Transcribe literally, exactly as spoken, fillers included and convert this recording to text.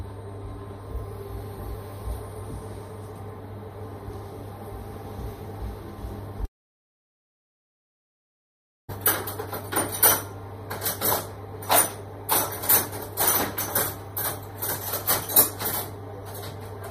(no speech)